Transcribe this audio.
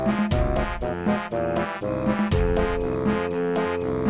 (no speech)